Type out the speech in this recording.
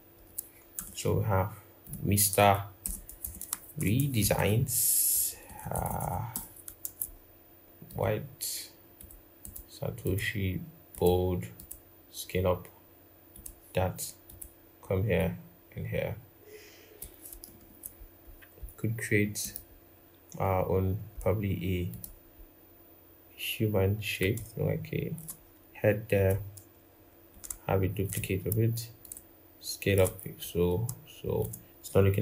So we have Mr. Redesigns, white, Satoshi, bold, scale up, that, come here and here. Could create our own, probably a human shape, like a head there, have a duplicate of it, scale up, so it's not looking